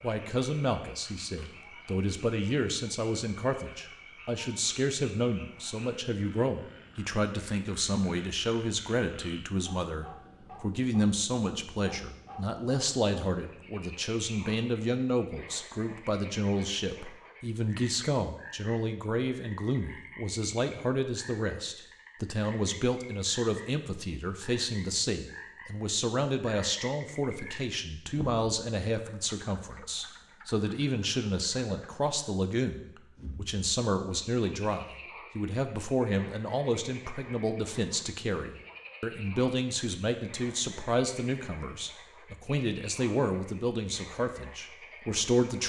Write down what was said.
"Why, cousin Malchus," he said, "though it is but a year since I was in Carthage, I should scarce have known you, so much have you grown." He tried to think of some way to show his gratitude to his mother for giving them so much pleasure. Not less light-hearted were the chosen band of young nobles grouped by the general's ship. Even Giscon, generally grave and gloomy, was as light-hearted as the rest. The town was built in a sort of amphitheater facing the sea, and was surrounded by a strong fortification 2.5 miles in circumference, so that even should an assailant cross the lagoon, which in summer was nearly dry, he would have before him an almost impregnable defense to carry. In buildings whose magnitude surprised the newcomers, acquainted as they were with the buildings of Carthage, were stored the